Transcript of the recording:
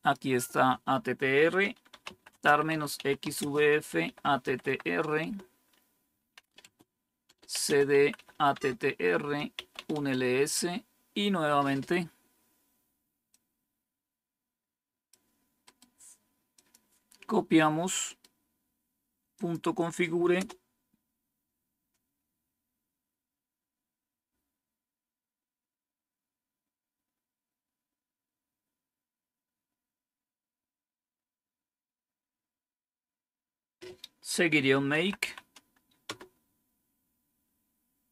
Aquí está ATTR, tar menos XVF ATTR, CD ATTR, un LS y nuevamente copiamos, punto configure, seguiría un make,